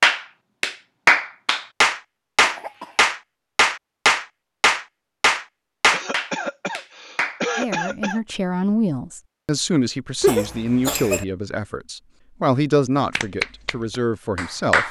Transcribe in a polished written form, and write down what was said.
Hair in her chair on wheels. As soon as he perceives the inutility of his efforts, while he does not forget to reserve for himself